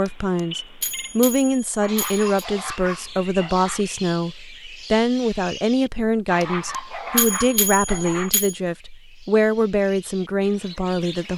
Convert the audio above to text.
dwarf pines, moving in sudden interrupted spurts over the bossy snow. Then, without any apparent guidance, he would dig rapidly into the drift, where were buried some grains of barley that the